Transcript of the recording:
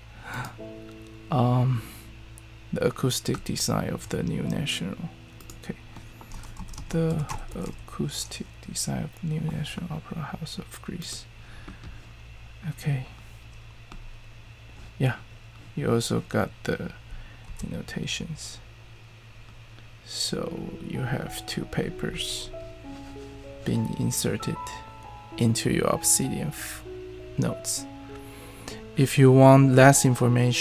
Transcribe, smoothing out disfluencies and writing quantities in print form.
The acoustic design of the new national. Okay, the acoustic design of the new National Opera House of Greece. Okay. Yeah, you also got the notations. So you have 2 papers being inserted into your Obsidian notes. If you want less information